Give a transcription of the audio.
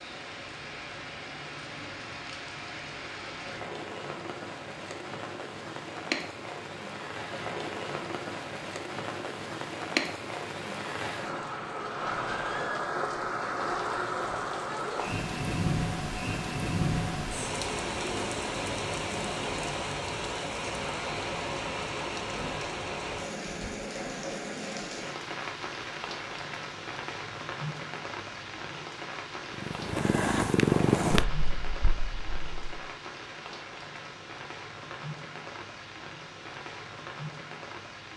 (no speech)